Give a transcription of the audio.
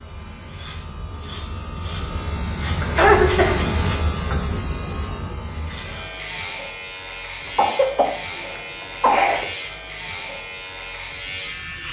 (no speech)